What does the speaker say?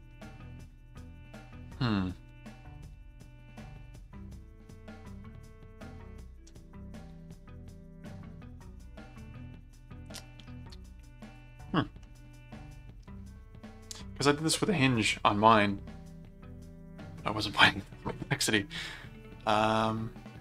Because I did this with a hinge on mine. I wasn't playing complexity.